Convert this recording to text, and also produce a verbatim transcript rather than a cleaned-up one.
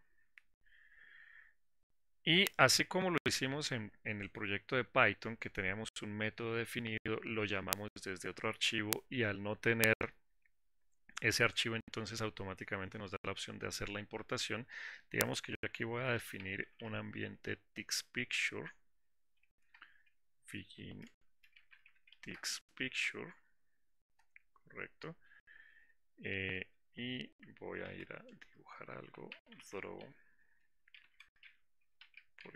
Y así como lo hicimos en, en el proyecto de Python, que teníamos un método definido, lo llamamos desde otro archivo, y al no tener ese archivo, entonces automáticamente nos da la opción de hacer la importación. Digamos que yo aquí voy a definir un ambiente TixPicture, begin TixPicture, correcto, eh, y voy a ir a dibujar algo, draw, por